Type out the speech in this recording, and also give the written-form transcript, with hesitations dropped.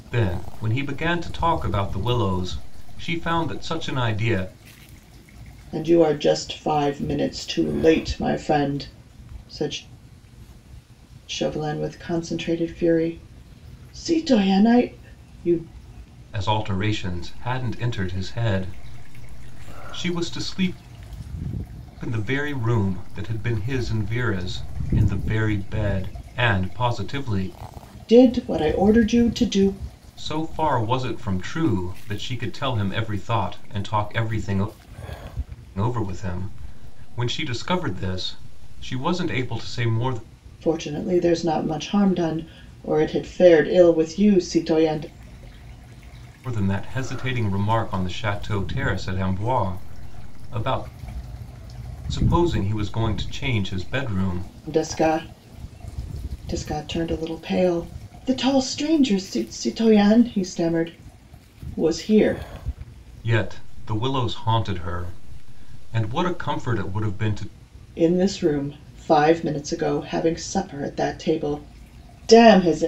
Then, when he began to talk about the willows, she found that such an idea... "And you are just 5 minutes too late, my friend," said Chauvelin with concentrated fury. "Citoyen, you..." As alterations hadn't entered his head. She was to sleep in the very room that had been his and Vera's, in the very bed, and positively did what I ordered you to do. So far was it from true that she could tell him every thought and talk everything over with him. When she discovered this, she wasn't able to say more than... "Fortunately, there's not much harm done, or it had fared ill with you, citoyen." More than that hesitating remark on the chateau terrace at Amboise, about supposing he was going to change his bedroom. Desgas turned a little pale. "The tall stranger, citoyen," he stammered, "was here." Yet the willows haunted her, and what a comfort it would have been to... "In this room, 5 minutes ago, having supper at that table. Damn his